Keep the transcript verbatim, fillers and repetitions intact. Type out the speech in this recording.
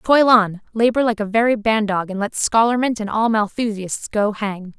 Toil on, labor like a very bandog, and let scholarment and all Malthusiasts go hang.